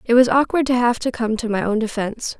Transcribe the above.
It was awkward to have to come to my own defense.